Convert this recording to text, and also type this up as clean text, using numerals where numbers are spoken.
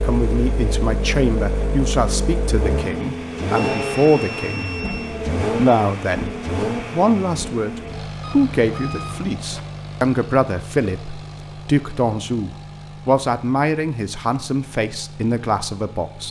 Come with me into my chamber. You shall speak to the king, and before the king. Now then, one last word. Who gave you the fleece? Younger brother Philip, Duc d'Anjou, was admiring his handsome face in the glass of a box.